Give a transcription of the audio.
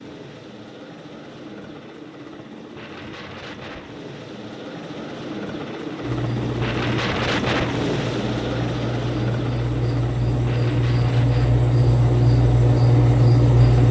(no speech)